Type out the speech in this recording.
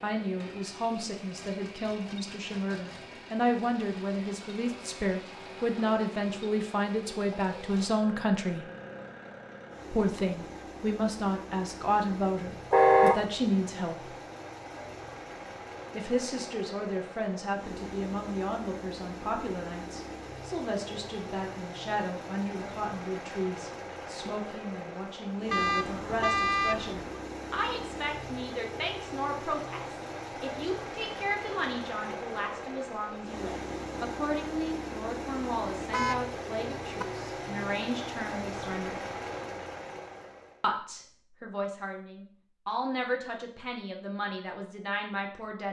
I knew it was homesickness that had killed Mr. Shimerda, and I wondered whether his released spirit would not eventually find its way back to his own country. Poor thing, we must not ask aught about her, but that she needs help. If his sisters or their friends happened to be among the onlookers on popular nights, Sylvester stood back in the shadow under the cottonwood trees, smoking and watching Lena with a harassed expression. I expect neither thanks nor protest. If you take care of the money, John, it will last him as long as you live. Accordingly, Lord Cornwallis sent out a flag of truce and arranged terms of surrender. But, her voice hardening, I'll never touch a penny of the money that was denied my poor dead